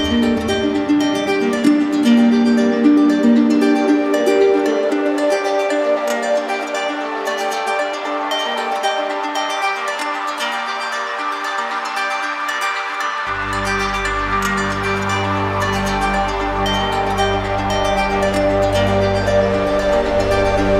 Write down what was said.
(no speech)